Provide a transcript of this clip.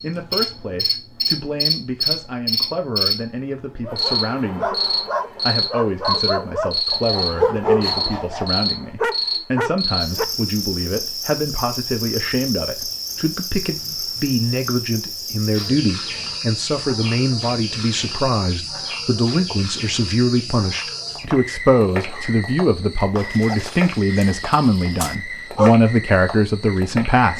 In the first place, to blame because I am cleverer than any of the people surrounding me. I have always considered myself cleverer than any of the people surrounding me. And sometimes, would you believe it, have been positively ashamed of it. Should the picket be negligent in their duty and suffer the main body to be surprised, the delinquents are severely punished. To expose to the view of the public more distinctly than is commonly done one of the characters of the recent past.